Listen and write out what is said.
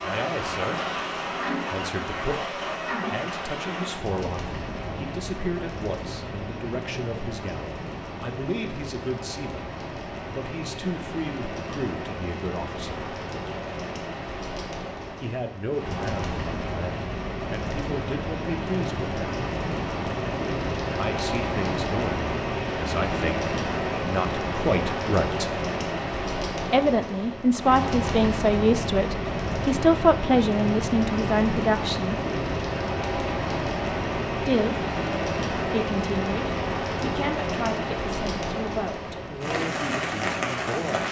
"Aye, aye, sir," answered the cook, and touching his forelock, he disappeared at once in the direction of his galley. "I believe he's a good seaman, but he's too free with the crew to be a good officer," thought Pencroft. He had no command upon the land, and people did what they pleased with him. "I see things going, as I think, not quite right." Evidently, in spite of his being so used to it, he still felt pleasure in listening to his own production. "Still," he continued, "you can but try to get the scent of your boat." "Oh, be easy, go on,"